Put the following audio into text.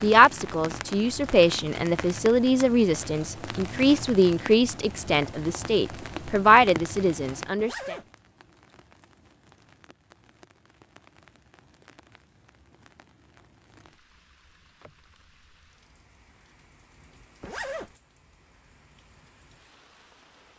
The obstacles to usurpation and the facilities of resistance increased with the increased extent of the state, provided the citizens understand.